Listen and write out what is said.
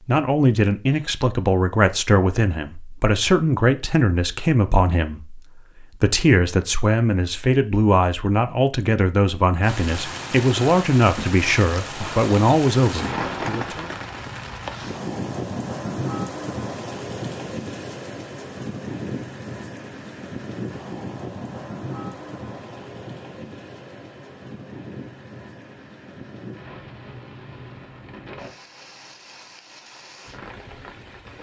Not only did an inexplicable regret stir within him, but a certain great tenderness came upon him. The tears that swam in his faded blue eyes were not altogether those of unhappiness. It was large enough, to be sure, but when all was over,